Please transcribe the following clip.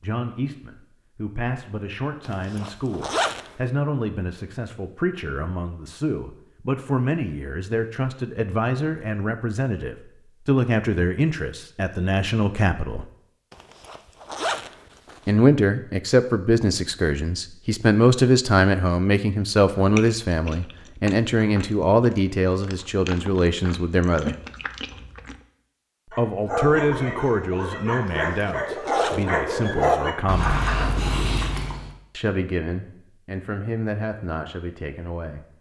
John Eastman, who passed but a short time in school, has not only been a successful preacher among the Sioux, but for many years their trusted advisor and representative to look after their interests at the national capital. In winter, except for business excursions, he spent most of his time at home making himself one with his family and entering into all the details of his children's relations with their mother. Of alternatives and cordials no man doubts, be they simples or common, shall be given, and from him that hath not shall be taken away.